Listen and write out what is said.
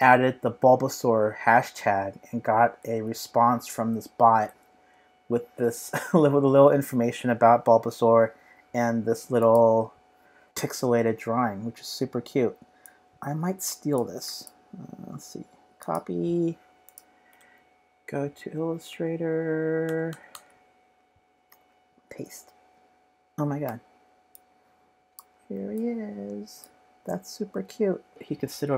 added the Bulbasaur hashtag and got a response from this bot with this with a little information about Bulbasaur and this little pixelated drawing, which is super cute. I might steal this. Let's see. Copy. Go to Illustrator. Paste. Oh my god. Here he is. That's super cute. He could sit over